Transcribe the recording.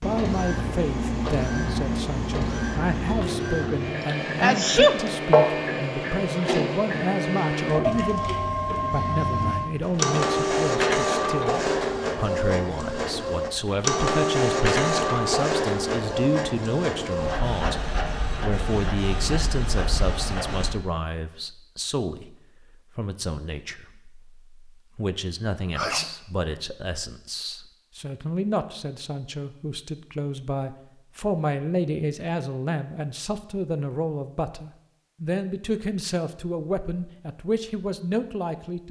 By my faith, then, said Sancho, I have spoken, and am fit to speak in the presence of one as much, or even... But never mind, it only makes it worse to still. Contrariwise, whatsoever perfection is possessed by substance is due to no external cause, wherefore the existence of substance must arise solely from its own nature, which is nothing else but its essence. Certainly not, said Sancho, who stood close by, for my lady is as a lamb, and softer than a roll of butter. Then betook himself to a weapon at which he was not likely to